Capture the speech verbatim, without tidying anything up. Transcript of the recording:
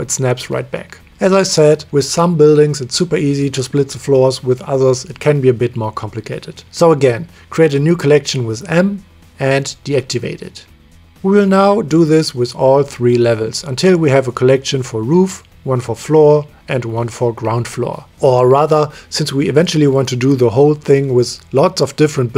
it snaps right back. As I said, with some buildings it's super easy to split the floors, with others it can be a bit more complicated. So again, create a new collection with M and deactivate it. We will now do this with all three levels until we have a collection for roof, one for floor and one for ground floor. Or rather, since we eventually want to do the whole thing with lots of different